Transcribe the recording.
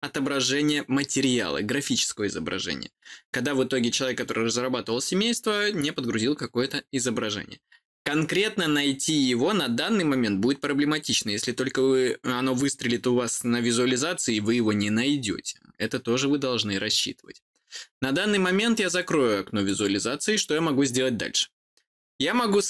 отображение материала, графического изображения. Когда в итоге человек, который разрабатывал семейство, не подгрузил какое-то изображение. Конкретно найти его на данный момент будет проблематично, если только оно выстрелит у вас на визуализации, и вы его не найдете. Это тоже вы должны рассчитывать. На данный момент я закрою окно визуализации. Что я могу сделать дальше? Я могу